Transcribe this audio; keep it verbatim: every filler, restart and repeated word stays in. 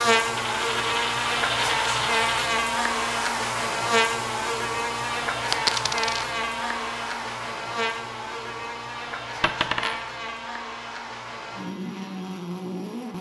(no speech)